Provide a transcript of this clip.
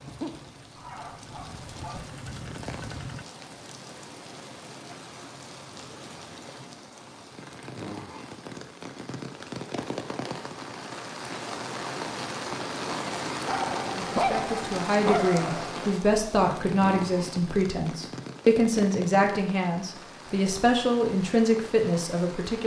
To a high degree, whose best thought could not exist in pretense. Dickinson's exacting hands, the especial intrinsic fitness of a particular